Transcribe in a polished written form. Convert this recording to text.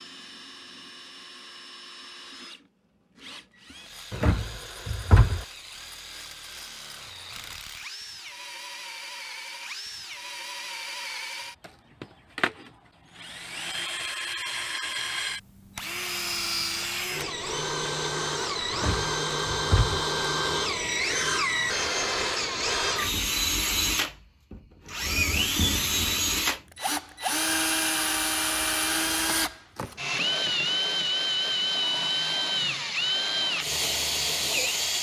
(no speech)